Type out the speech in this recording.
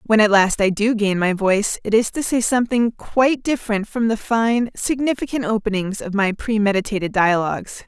When at last I do gain my voice, it is to say something quite different from the fine, significant openings of my premeditated dialogues.